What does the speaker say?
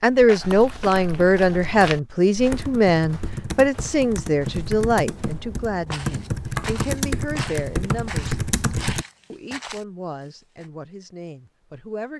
And there is no flying bird under heaven pleasing to man, but it sings there to delight and to gladden him, and can be heard there in numbers. Who each one was, and what his name, but whoever